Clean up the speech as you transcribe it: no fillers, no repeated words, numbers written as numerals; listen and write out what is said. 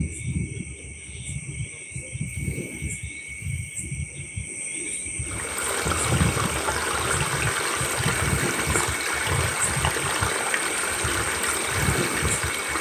(no speech)